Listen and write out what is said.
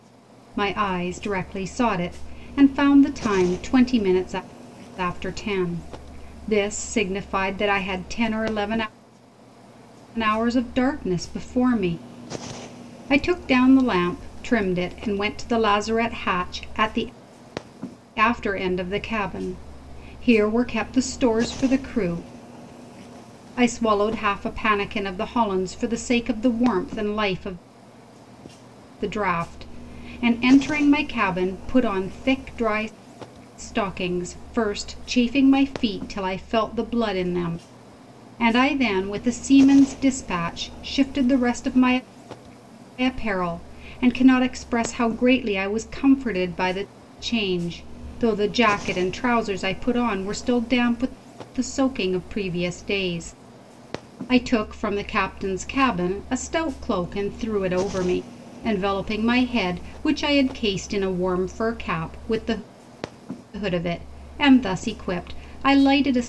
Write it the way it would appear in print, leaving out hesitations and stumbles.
My eyes directly sought it, and found the time 20 minutes after 10. This signified that I had 10 or 11 hours of darkness before me. I took down the lamp, trimmed it, and went to the lazarette hatch at the after end of the cabin. Here were kept the stores for the crew. I swallowed half a pannikin of the Hollands for the sake of the warmth and life of the draught, and entering my cabin put on thick dry stockings, first chafing my feet till I felt the blood in them, and I then, with a seaman's dispatch, shifted the rest of my apparel, and cannot express how greatly I was comforted by the change, though the jacket and trousers I put on were still damp with the soaking of previous days. I took from the captain's cabin a stout cloak and threw it over me, enveloping my head, which I had cased in a warm fur cap, with the hood of it, and thus equipped, I lighted a